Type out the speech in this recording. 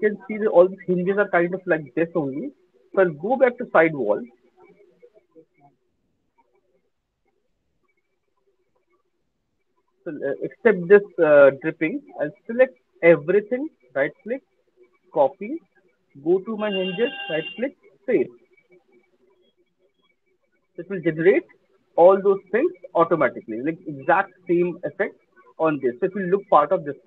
You can see that all these hinges are kind of like this only. So I'll go back to side wall. So except this dripping, I'll select everything, right click, copy, go to my hinges, right click, save. It will generate all those things automatically, like exact same effect on this. So it will look part of this.